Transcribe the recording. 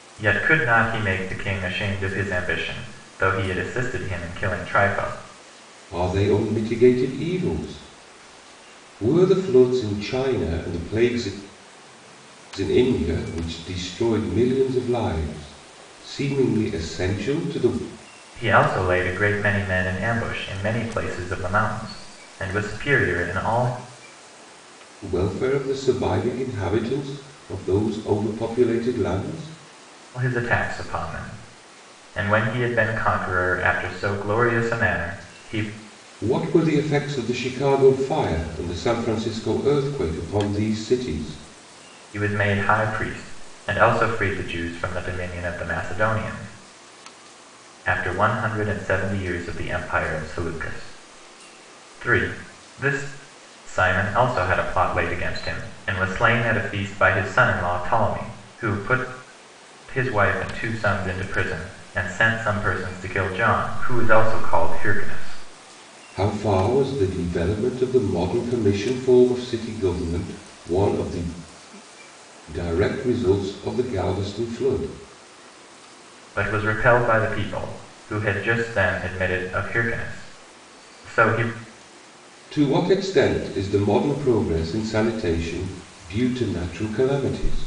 Yet could not he make the king ashamed of his ambition, though he had assisted him in killing Trypho? Are they unmitigated evils? Were the floods in China and the plagues in India, which destroyed millions of lives, seemingly essential to the... He also laid a great many men in ambush in many places of the mountains, and was superior in all the welfare of the surviving inhabitants of those overpopulated lands? His attacks upon them. And when he had been conqueror after so glorious a manner, he... What were the effects of the Chicago fire and the San Francisco earthquake upon these cities? He was made high priest, and also freed the Jews from the dominion of the Macedonians, after 170 years of the empire of Seleucus. 3. This Simon also had a plot laid against him, and was slain at a feast by his son-in-law Ptolemy, who put his wife and 2 sons into prison, and sent some persons to kill John, who was also called Hyrcanus. How far was the development of the modern commission form of city government one of the direct results of the Galveston flood? But was repelled by the people, who had just then admitted of Hyrcanus. So he... To what extent is the modern progress in sanitation due to natural calamities?